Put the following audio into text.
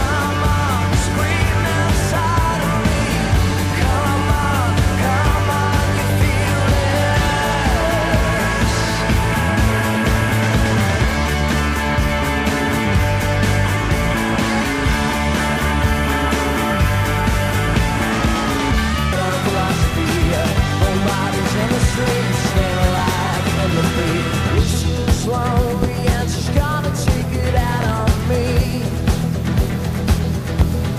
(no speech)